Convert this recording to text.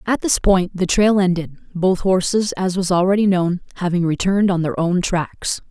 At this point, the trail ended, both horses, as was already known, having returned on their own tracks.